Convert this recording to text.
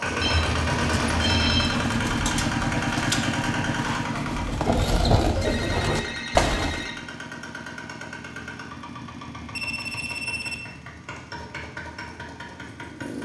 (no speech)